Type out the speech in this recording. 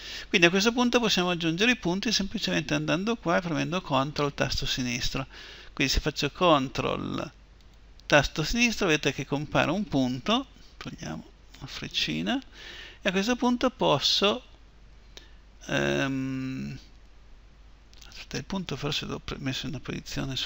Quindi a questo punto possiamo aggiungere i punti semplicemente andando qua e premendo CTRL tasto sinistro. Quindi se faccio CTRL tasto sinistro vedete che compare un punto, togliamo una freccina, e a questo punto posso il punto forse l'ho messo in una posizione